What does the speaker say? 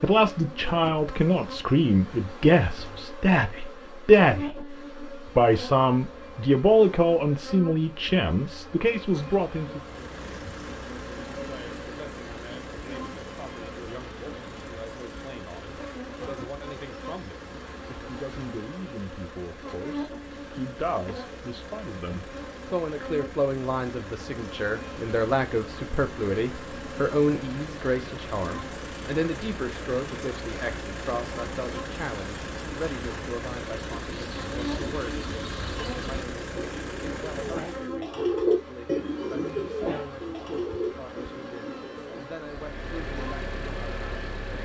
At last the child cannot scream, it gasps, "Daddy! Daddy!" By some diabolical unseemly chance, the case was brought into... He doesn't believe in people, of course. He does, despise them. So in the clear flowing lines of the signature, in their lack of superfluity, her own ease graced a charm, and in the deeper stroke of which the X was crossed I felt a challenge, a readiness to abide by contradiction against the words of the inscription that might I moved the stone like a tortoise caught between limbs, and then I wept brutally back to the